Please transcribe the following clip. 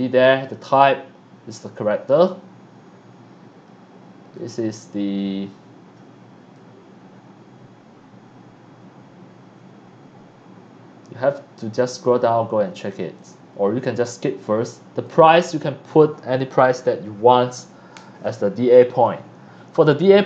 See there, the type is the character. This is the you have to just scroll down, go and check it, or you can just skip first. The price, you can put any price that you want as the DA point. For the DA